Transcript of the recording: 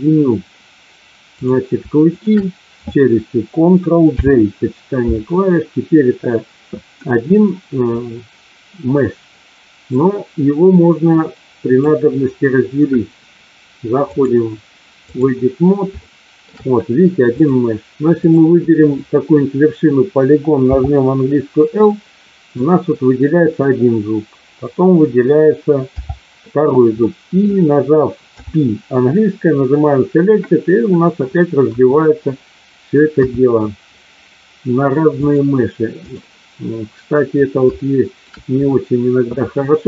меню. Значит, клыки через Ctrl-J, сочетание клавиш. Теперь это один mesh, но его можно при надобности разделить. Заходим в Edit Mode. Вот, видите, один mesh. Но если мы выберем какую-нибудь вершину полигон, нажмем английскую L, у нас вот выделяется один зуб. Потом выделяется второй зуб. И нажав P английское, нажимаем Selected, и у нас опять разбивается все это дело на разные меши. Кстати, это вот есть не очень иногда хорошо.